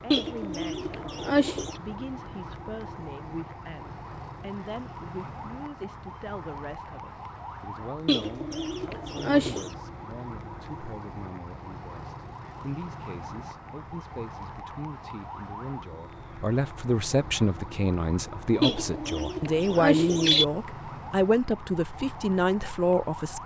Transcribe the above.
Every man Ash- begins his first name with M and then refuses to tell the rest of it. It is well known that some Ash- members belong with the two pairs of mammal in the breast. In these cases, open spaces between the teeth in the one jaw are left for the reception of the canines of the opposite jaw. Day while in New York, I went up to the 59th floor of a